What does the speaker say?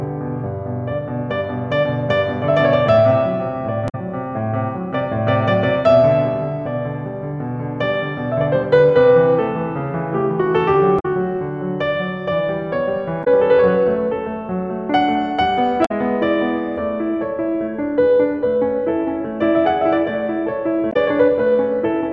(no speech)